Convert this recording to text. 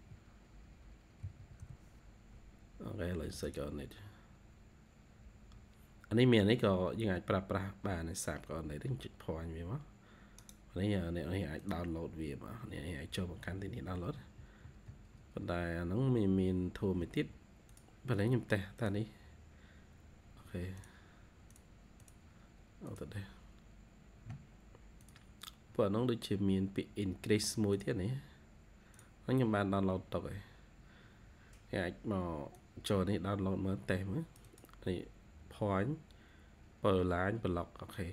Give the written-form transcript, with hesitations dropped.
ok lấy cycle này anh ấy miền ấy có những ai bà này sạp còn này đến chụp phò như vậy mà này giờ này ai download về mà này ai cho một căn thì download vấn đề nó mình thua mới tiếp và lấy nhầm tè ta đi ok ở tại đây và nó được chỉ miền bị increase môi thế này nó nhầm bàn download tập vậy ai mà cho này download mới tè mới thì point per line block ok